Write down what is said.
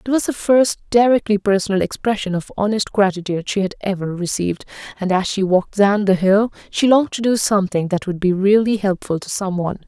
It was the first directly personal expression of honest gratitude she had ever received, and as she walked down the hill, she longed to do something that would be really helpful to someone.